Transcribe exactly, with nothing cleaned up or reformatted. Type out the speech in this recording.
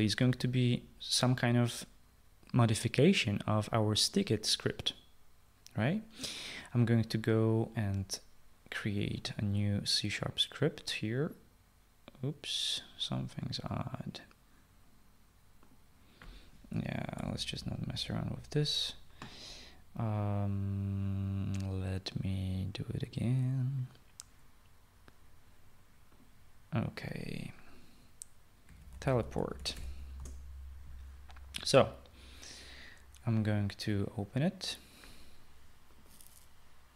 is going to be some kind of modification of our stickit script, right? I'm going to go and create a new C sharp script here. Oops, something's odd. Yeah, let's just not mess around with this. Um, let me do it again. Okay. Teleport. So I'm going to open it.